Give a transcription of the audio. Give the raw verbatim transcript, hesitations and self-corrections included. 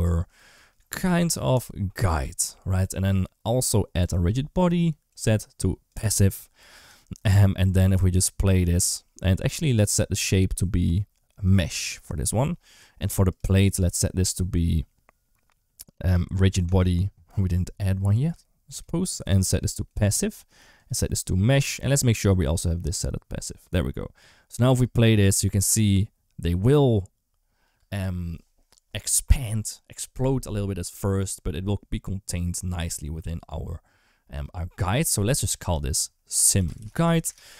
kind of guide, right? And then also add a rigid body set to passive. Um, and then if we just play this, and actually let's set the shape to be mesh for this one. And for the plate, let's set this to be um, rigid body. We didn't add one yet, I suppose. And set this to passive. And set this to mesh. And let's make sure we also have this set at passive. There we go. So now if we play this, you can see they will um, expand, explode a little bit at first, but it will be contained nicely within our, um, our guide. So let's just call this sim guide.